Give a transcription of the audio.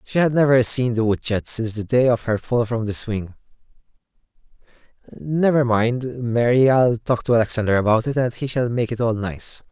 She had never seen the woodshed since the day of her fall from the swing. "Never mind, Mary, I'll talk to Alexander about it and he shall make it all nice."